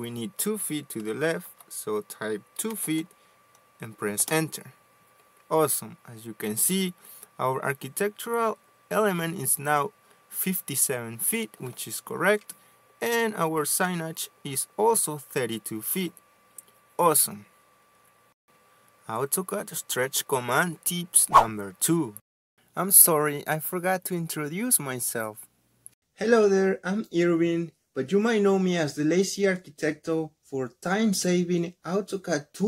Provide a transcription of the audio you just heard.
We need 2 feet to the left, so type 2 feet and press enter. Awesome. As you can see, our architectural element is now 57 feet, which is correct, and our signage is also 32 feet. Awesome. AutoCAD stretch command tips number 2. I'm sorry, I forgot to introduce myself. Hello there, I'm Irvin, but you might know me as the Lazy Arquitecto for time-saving AutoCAD tools.